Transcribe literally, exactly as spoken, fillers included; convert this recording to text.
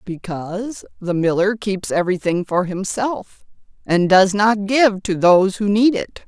Because the miller keeps everything for himself and does not give to those who need it.